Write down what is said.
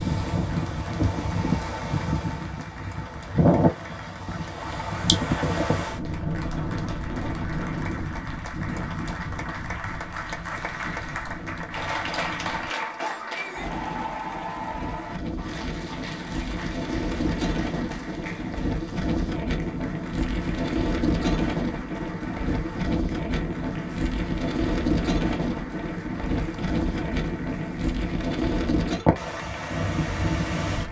(no speech)